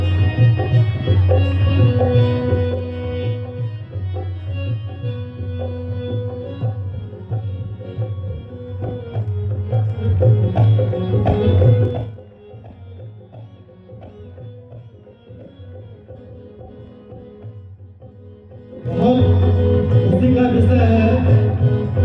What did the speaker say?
(no speech)